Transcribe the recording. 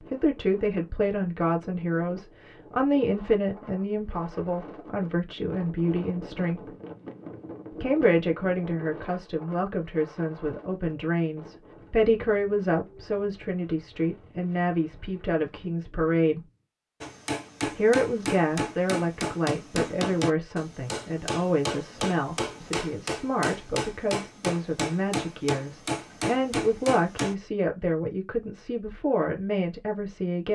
Hitherto they had played on gods and heroes, on the infinite and the impossible, on virtue and beauty and strength. Cambridge, according to her custom, welcomed her sons with open drains. Betty Curry was up, so was Trinity Street, and navvies peeped out of King's Parade. Here it was gas, there electric light, but everywhere something, and always a smell. City is smart, but because those are the magic years. And with luck, you see out there what you couldn't see before and mayn't ever see again.